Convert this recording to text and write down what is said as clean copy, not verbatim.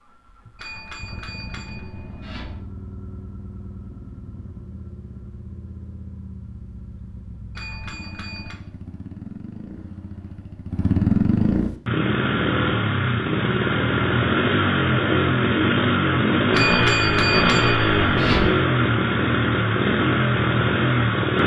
(no speech)